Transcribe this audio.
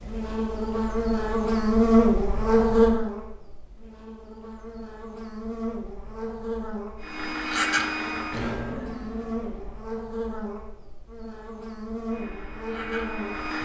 (no speech)